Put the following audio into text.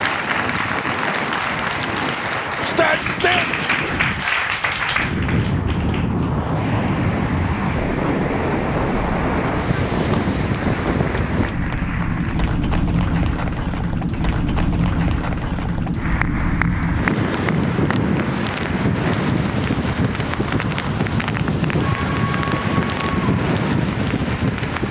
Stand still.